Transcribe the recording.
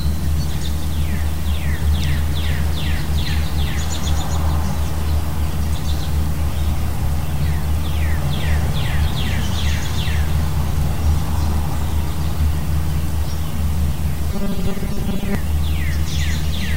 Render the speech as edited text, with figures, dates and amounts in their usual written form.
(no speech)